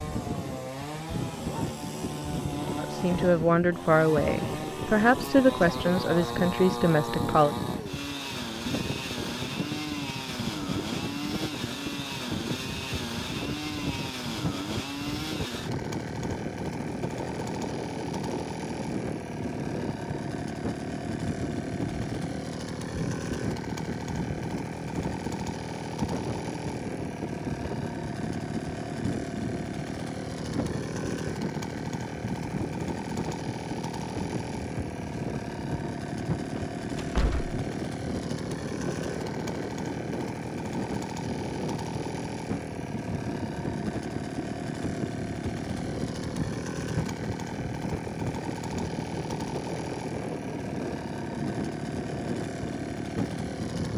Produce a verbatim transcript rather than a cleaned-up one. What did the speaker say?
Seem to have wandered far away, perhaps to the questions of his country's domestic politics.